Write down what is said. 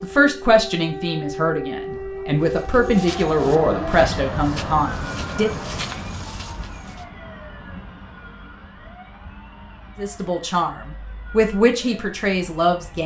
The first questioning theme is heard again, and with a perpendicular roar, the Presto comes upon him. Irresistible charm, with which he portrays love's game.